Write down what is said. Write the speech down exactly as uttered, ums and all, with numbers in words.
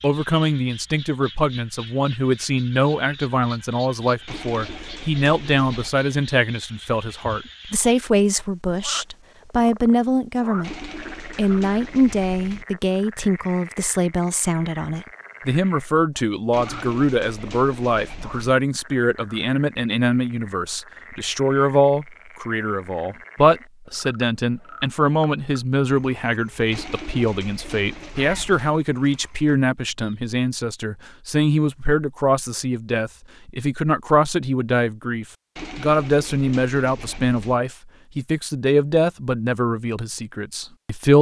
Overcoming the instinctive repugnance of one who had seen no act of violence in all his life before, he knelt down beside his antagonist and felt his heart. The Safeways were bushed by a benevolent government. In night and day, the gay tinkle of the sleigh bells sounded on it. The hymn referred to lauds Garuda as the bird of life, the presiding spirit of the animate and inanimate universe, destroyer of all, creator of all. But, said Denton, and for a moment his miserably haggard face appealed against fate. He asked her how he could reach Pir Napishtim, his ancestor, saying he was prepared to cross the sea of death. If he could not cross it, he would die of grief. The god of destiny measured out the span of life. He fixed the day of death, but never revealed his secrets. He filled